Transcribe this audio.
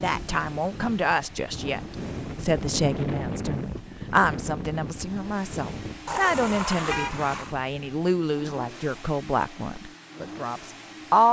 "That time won't come to us just yet," said the shaggy man sternly. "I'm something of a singer myself, and I don't intend to be throttled by any Lulus like your coal black one. Look, Grumps, all